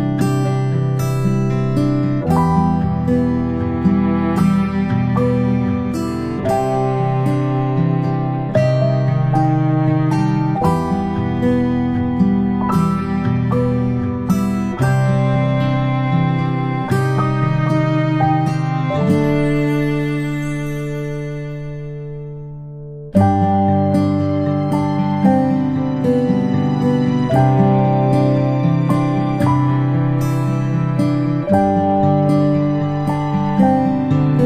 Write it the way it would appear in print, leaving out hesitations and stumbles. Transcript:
(no speech)